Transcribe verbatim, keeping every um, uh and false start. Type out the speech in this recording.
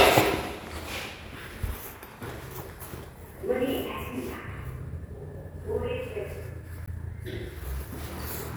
(no speech)